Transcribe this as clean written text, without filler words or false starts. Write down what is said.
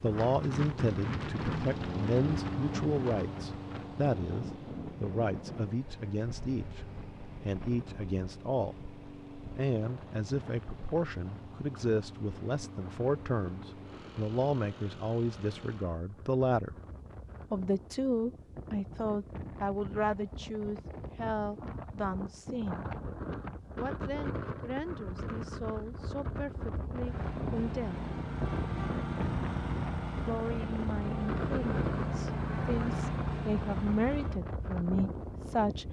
The law is intended to protect men's mutual rights, that is, the rights of each against each, and each against all, and as if a proportion could exist with less than 4 terms, the lawmakers always disregard the latter. Of the two, I thought I would rather choose hell than sin. What then renders this soul so perfectly condemned? Glory in my infirmities, things they have merited for me, such